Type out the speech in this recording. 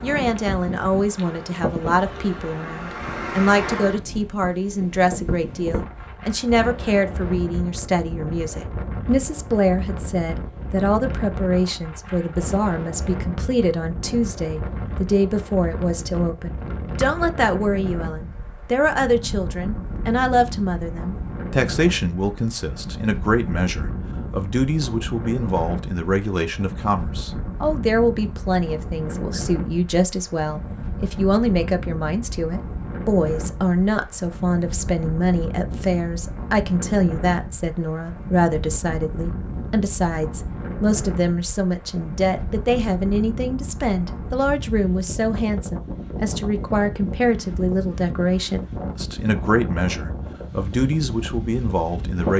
Your Aunt Ellen always wanted to have a lot of people around, and liked to go to tea parties and dress a great deal, and she never cared for reading or study or music. Mrs. Blair had said that all the preparations for the bazaar must be completed on Tuesday, the day before it was to open. Don't let that worry you, Ellen. There are other children, and I love to mother them. Taxation will consist, in a great measure, of duties which will be involved in the regulation of commerce. Oh, there will be plenty of things that will suit you just as well, if you only make up your minds to it. Boys are not so fond of spending money at fairs, I can tell you that, said Nora, rather decidedly. And besides, most of them are so much in debt that they haven't anything to spend. The large room was so handsome as to require comparatively little decoration. In a great measure, of duties which will be involved in the